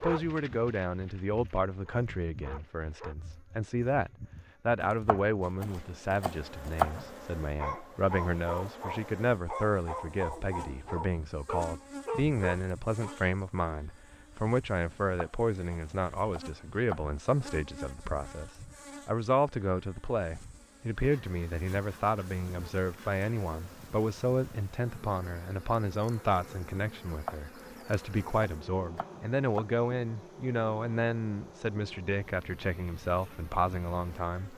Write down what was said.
Suppose you were to go down into the old part of the country again, for instance, and see that out-of-the-way woman with the savagest of names, said my aunt, rubbing her nose, for she could never thoroughly forgive Peggotty for being so called. Being then in a pleasant frame of mind, from which I infer that poisoning is not always disagreeable in some stages of the process, I resolved to go to the play. It appeared to me that he never thought of being observed by anyone, but was so intent upon her and upon his own thoughts in connection with her, as to be quite absorbed. And then it will go in, you know, and then, said Mr. Dick after checking himself and pausing a long time,